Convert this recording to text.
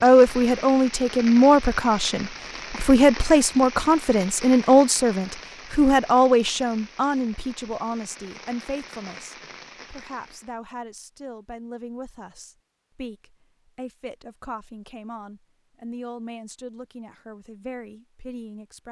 Oh, if we had only taken more precaution, if we had placed more confidence in an old servant who had always shown unimpeachable honesty and faithfulness, perhaps thou hadst still been living with us. Speak. A fit of coughing came on, and the old man stood looking at her with a very pitying expression.